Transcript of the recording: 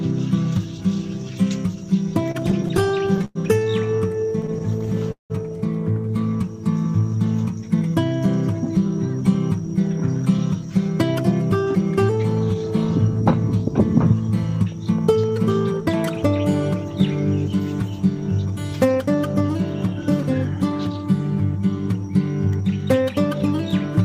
(no speech)